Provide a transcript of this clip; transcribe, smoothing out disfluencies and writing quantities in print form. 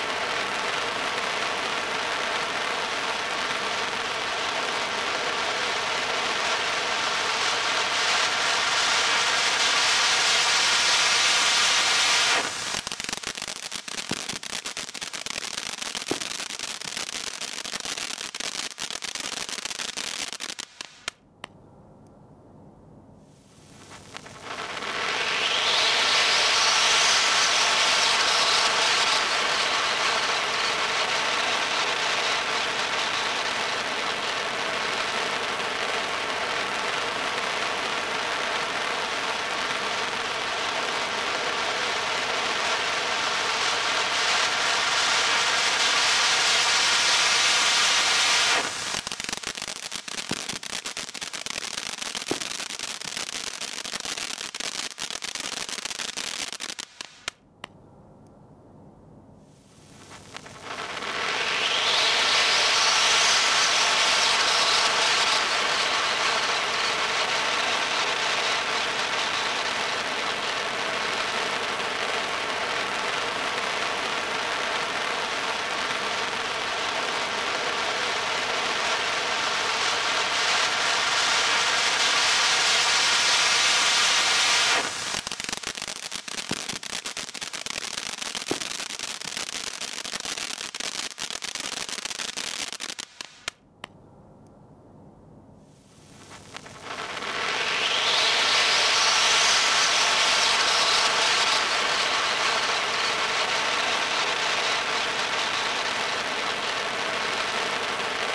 (no speech)